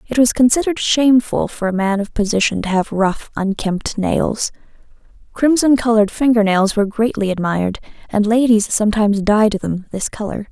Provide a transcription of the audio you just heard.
It was considered shameful for a man of position to have rough, unkempt nails. Crimson-colored fingernails were greatly admired, and ladies sometimes dyed them this color.